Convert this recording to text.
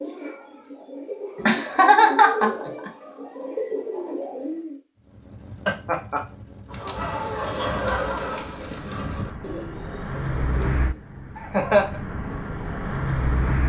(no speech)